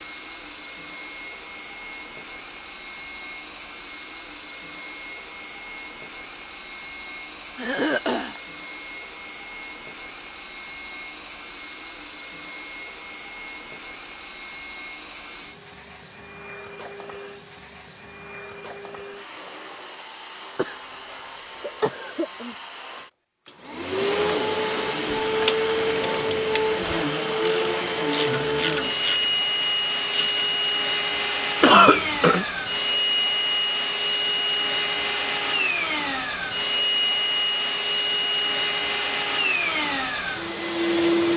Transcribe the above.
(no speech)